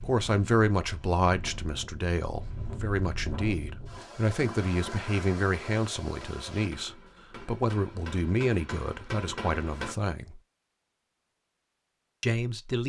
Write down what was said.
Of course, I'm very much obliged to Mr. Dale, very much indeed, and I think that he is behaving very handsomely to his niece, but whether it will do me any good, that is quite another thing. James, delete